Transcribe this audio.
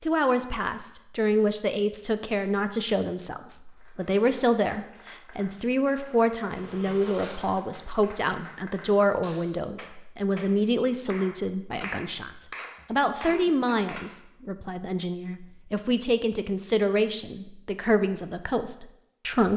2 hours passed, during which the apes took care not to show themselves, but they were still there, and 3 or 4 times a nose or a paw was poked out at the door or windows, and was immediately saluted by a gunshot. "About 30 miles, replied the engineer, if we take into consideration the curvings of the coast. Trunk